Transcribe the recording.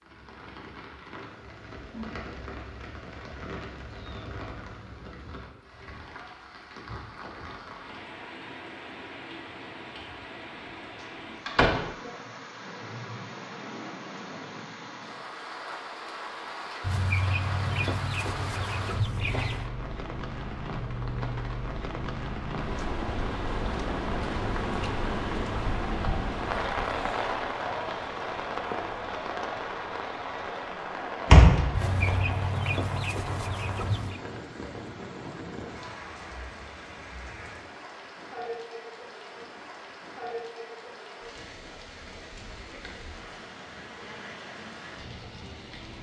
(no speech)